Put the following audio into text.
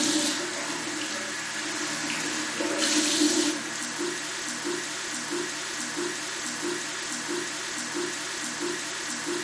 (no speech)